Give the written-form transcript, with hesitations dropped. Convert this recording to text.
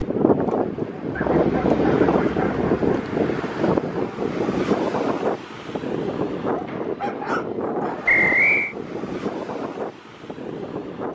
(no speech)